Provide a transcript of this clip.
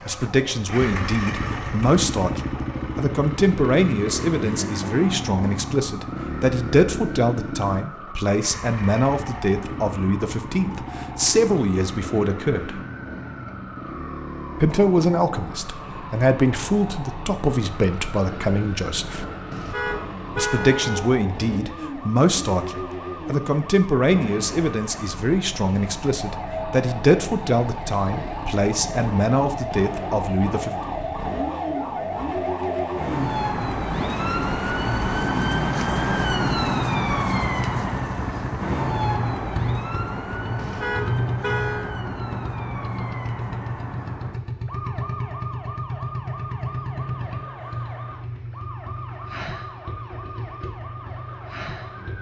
His predictions were indeed most odd, but the contemporaneous evidence is very strong and explicit that he did foretell the time, place and manner of the death of Louis XV several years before it occurred. Pinto was an alchemist and had been fooled to the top of his bent by the cunning Joseph. His predictions were indeed most startling, but the contemporaneous evidence is very strong and explicit that he did foretell the time, place and manner of the death of Louis XV.